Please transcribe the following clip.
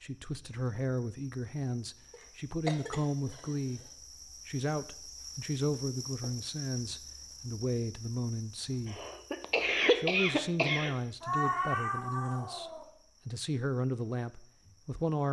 She twisted her hair with eager hands. She put in the comb with glee. She's out, and she's over the glittering sands and away to the moaning sea. She always seemed to my eyes to do it better than anyone else, and to see her under the lamp, with one arm